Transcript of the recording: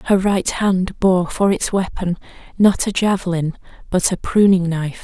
Her right hand bore for its weapon not a javelin, but a pruning knife.